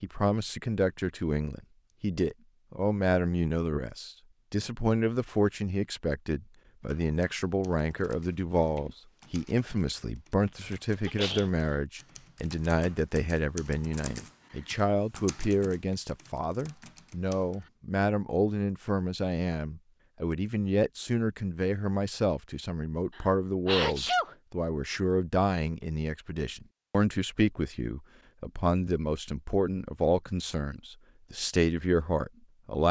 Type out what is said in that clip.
He promised to conduct her to England. He did. Oh, madam, you know the rest. Disappointed of the fortune he expected by the inexorable rancor of the Duvals, he infamously burnt the certificate of their marriage and denied that they had ever been united. A child to appear against a father? No, madam, old and infirm as I am, I would even yet sooner convey her myself to some remote part of the world, though I were sure of dying in the expedition. Born to speak with you upon the most important of all concerns, the state of your heart.